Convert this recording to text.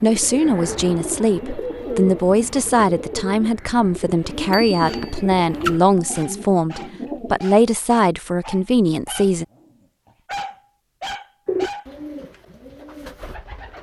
No sooner was Jean asleep than the boys decided the time had come for them to carry out a plan long since formed, but laid aside for a convenient season.